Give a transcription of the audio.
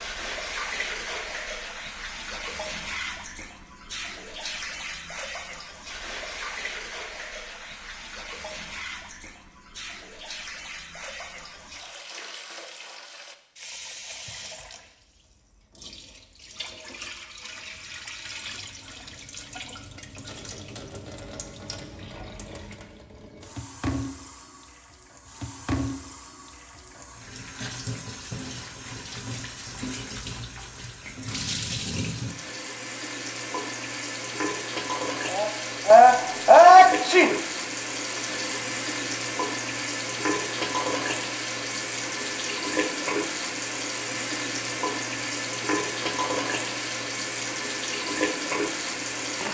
(no speech)